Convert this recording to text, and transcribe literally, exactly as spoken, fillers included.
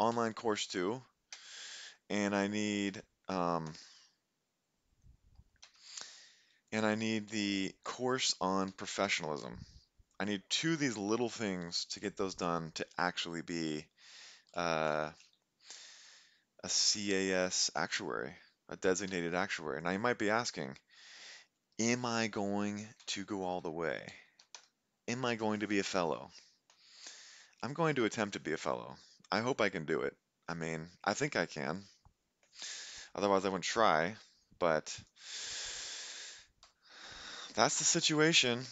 online course two, and I need um, and I need the course on professionalism. I need two of these little things to get those done to actually be uh, a C A S actuary, a designated actuary. Now you might be asking, am I going to go all the way? Am I going to be a fellow? I'm going to attempt to be a fellow. I hope I can do it. I mean, I think I can. Otherwise I wouldn't try, but that's the situation.